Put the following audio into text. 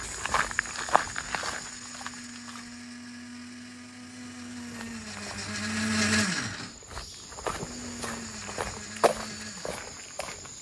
(no speech)